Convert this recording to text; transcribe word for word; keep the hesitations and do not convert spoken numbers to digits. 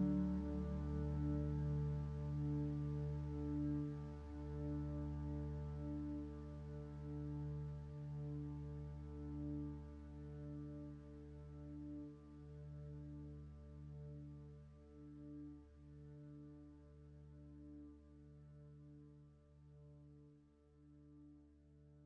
(no speech)